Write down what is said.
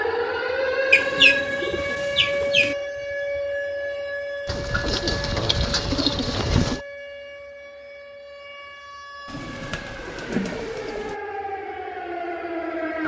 (no speech)